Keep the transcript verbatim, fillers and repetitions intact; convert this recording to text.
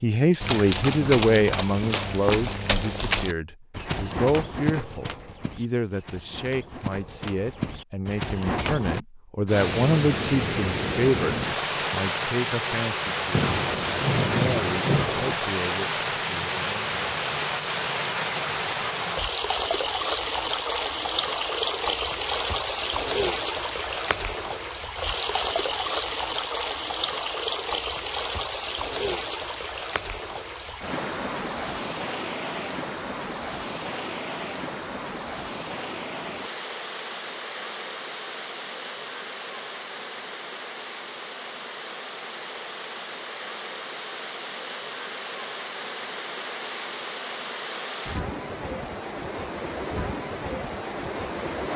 He hastily hid it away among his clothes and disappeared, as though fearful either that the Sheikh might see it and make him return it, or that one of the chieftain's favourites might take a fancy to it and summarily appropriate it to his own